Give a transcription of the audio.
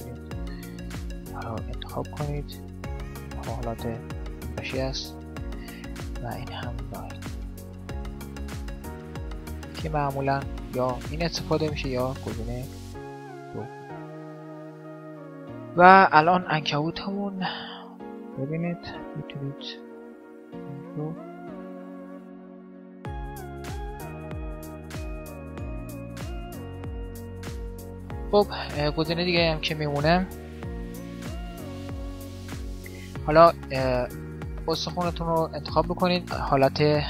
আৰু এটকণিত সহলতে Russia's Weinheim که معمولا یا این استفاده میشه یا گزینه دو و الان عنکبوتمون ببینید میتونید رو خب گزینه دیگه هم که میمونه حالا استخونتون رو انتخاب بکنید حالت